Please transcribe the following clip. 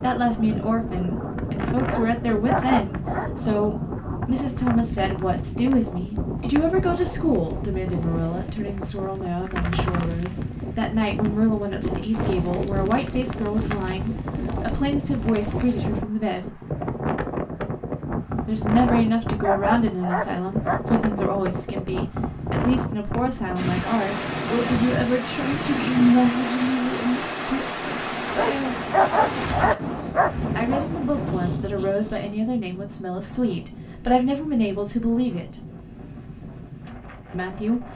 That left me an orphan, and folks were at their wits' end, so Mrs. Thomas said what to do with me." "Did you ever go to school?" demanded Marilla, turning the story around on the shore road. That night when Marilla went up to the east gable, where a white faced girl was lying, a plaintive voice greeted her from the bed. "There's never enough to go around in an asylum, so things are always skimpy. At least in a poor asylum like ours." "Oh, did you ever try to I read in a book once that a rose by any other name would smell as sweet, but I've never been able to believe it." "Matthew,